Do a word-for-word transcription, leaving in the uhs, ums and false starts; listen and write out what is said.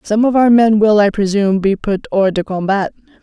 Some of our men will, I presume, be put hors de combat.